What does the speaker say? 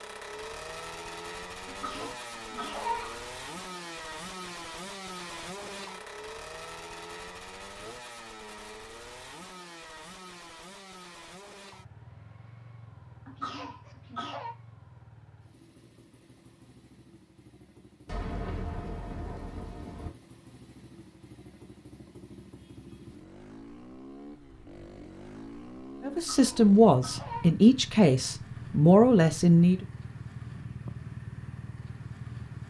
The system was, in each case, more or less in need.